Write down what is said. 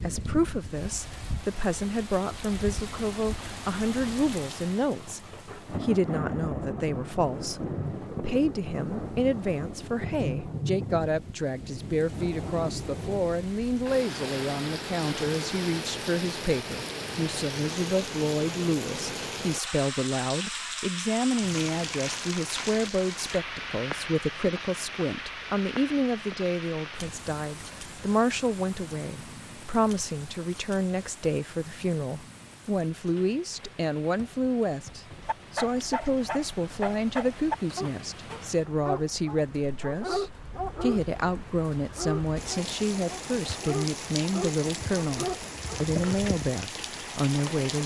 As proof of this, the peasant had brought from Vislokovo 100 rubles in notes. He did not know that they were false. Paid to him in advance for hay. Jake got up, dragged his bare feet across the floor, and leaned lazily on the counter as he reached for his paper. Miss Elizabeth Lloyd Lewis, he spelled aloud, examining the address through his square-bowed spectacles with a critical squint. On the evening of the day the old prince died, the marshal went away, promising to return next day for the funeral. One flew east and one flew west. So I suppose this will fly into the cuckoo's nest, said Rob as he read the address. He had outgrown it somewhat since she had first been nicknamed the Little Colonel, but in a mail bag on their way to